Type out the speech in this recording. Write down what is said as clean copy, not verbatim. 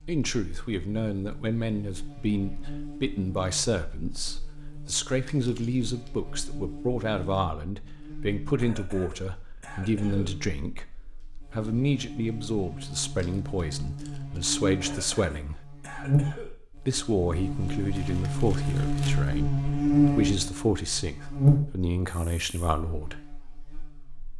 In truth, we have known that when men have been bitten by serpents, the scrapings of leaves of books that were brought out of Ireland, being put into water and given them to drink, have immediately absorbed the spreading poison and assuaged the swelling. This war he concluded in the 4th year of his reign, which is the 46th from the incarnation of our Lord.